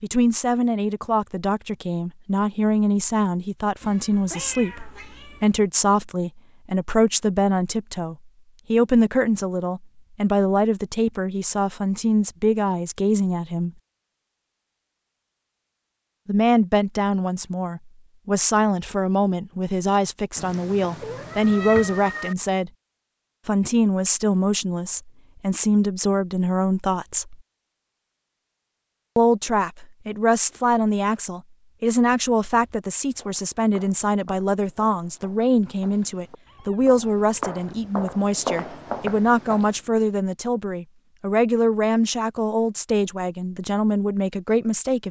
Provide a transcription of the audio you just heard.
Between 7 and 8 o'clock the doctor came; not hearing any sound, he thought Fantine was asleep, entered softly, and approached the bed on tiptoe. He opened the curtains a little, and by the light of the taper he saw Fantine's big eyes gazing at him. The man bent down once more, was silent for a moment, with his eyes fixed on the wheel; then he rose erect and said— Fantine was still motionless, and seemed absorbed in her own thoughts. "Old trap. It rests flat on the axle. It is an actual fact that the seats were suspended inside it by leather thongs. The rain came into it. The wheels were rusted and eaten with moisture. It would not go much further than the Tilbury. A regular ramshackle old stage wagon. The gentleman would make a great mistake